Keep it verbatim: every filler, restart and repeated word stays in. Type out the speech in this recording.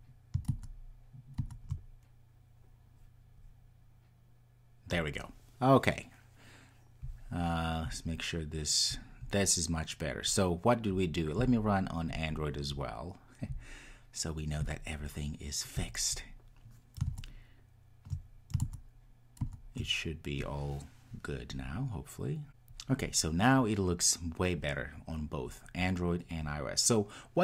There we go. Okay. Uh, let's make sure this this is much better. So what do we do? Let me run on Android as well, so we know that everything is fixed. It should be all good now, hopefully. Okay, so now it looks way better on both Android and iOS. So what